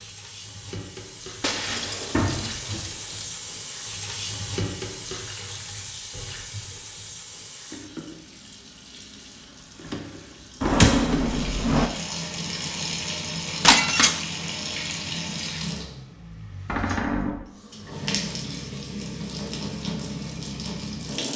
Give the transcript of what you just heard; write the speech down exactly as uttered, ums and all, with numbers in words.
(no speech)